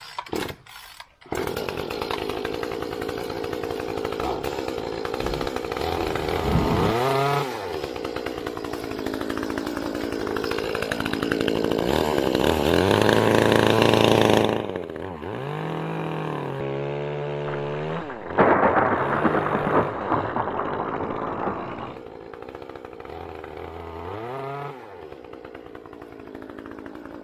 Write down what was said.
(no speech)